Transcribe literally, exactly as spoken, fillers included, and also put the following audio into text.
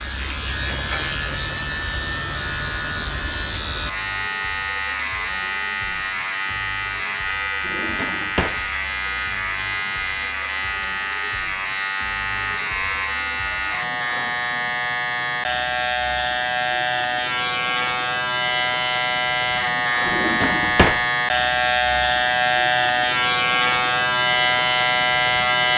(no speech)